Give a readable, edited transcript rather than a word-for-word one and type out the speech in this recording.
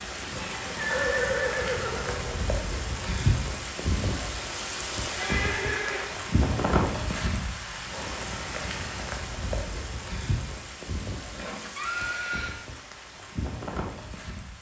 (no speech)